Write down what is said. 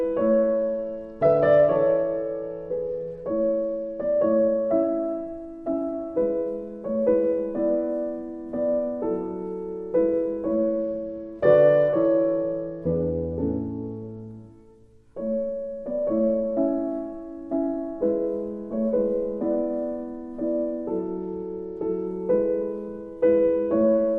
(no speech)